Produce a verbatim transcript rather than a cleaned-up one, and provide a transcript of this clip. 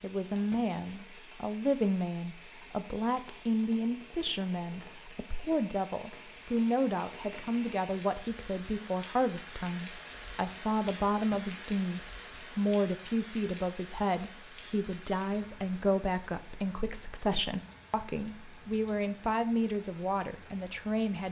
It was a man, a living man, a black Indian fisherman, a poor devil, who no doubt had come to gather what he could before harvest time. I saw the bottom of his dinghy, moored a few feet above his head. He would dive and go back up in quick succession. Walking, we were in five meters of water, and the terrain had